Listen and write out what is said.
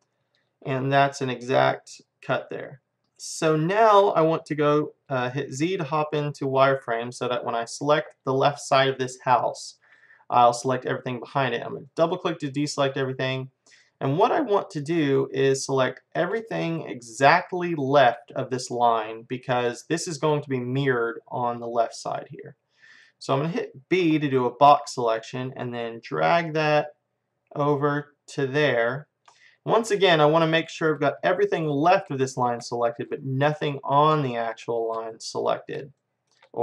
And that's an exact cut there. So now I want to go hit Z to hop into wireframe so that when I select the left side of this house, I'll select everything behind it. I'm going to double click to deselect everything. And what I want to do is select everything exactly left of this line because this is going to be mirrored on the left side here. So I'm going to hit B to do a box selection and then drag that over to there. Once again, I want to make sure I've got everything left of this line selected but nothing on the actual line selected.